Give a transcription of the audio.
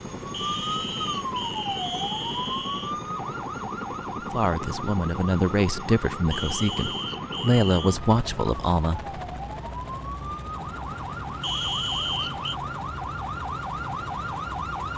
Far this woman of another race differed from the Kosekin, Layla was watchful of Alma.